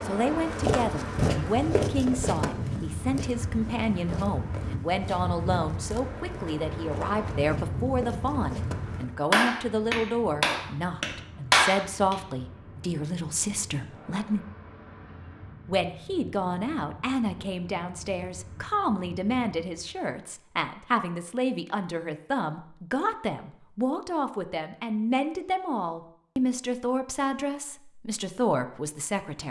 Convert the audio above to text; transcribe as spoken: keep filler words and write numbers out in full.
So they went together, and when the king saw it, he sent his companion home, and went on alone so quickly that he arrived there before the fawn, and going up to the little door, knocked, and said softly, "Dear little sister, let me..." When he'd gone out, Anna came downstairs, calmly demanded his shirts, and, having the slavey under her thumb, got them, walked off with them, and mended them all. Mister Thorpe's address? Mister Thorpe was the secretary.